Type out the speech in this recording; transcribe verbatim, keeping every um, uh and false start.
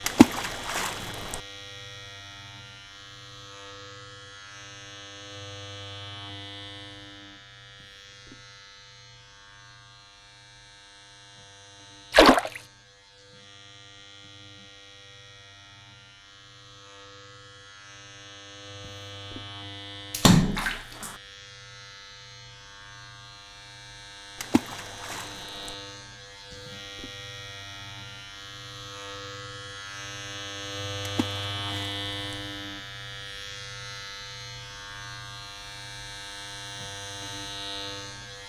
(no speech)